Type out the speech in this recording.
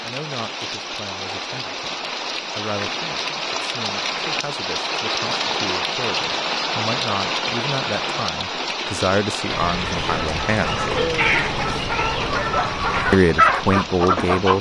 know not if his plan was attended to. I rather think it seemed too hazardous to the constituted authorities, who might not, even at that time, desire to see arms in Highland hands. Period of quaint gold gable,